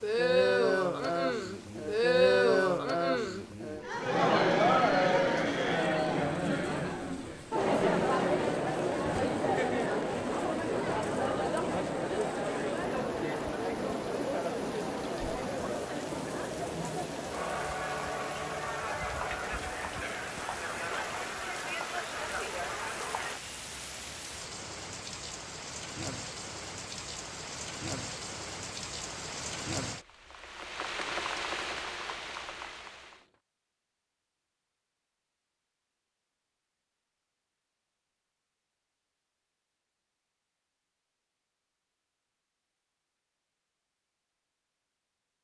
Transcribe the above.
Boo. Boo.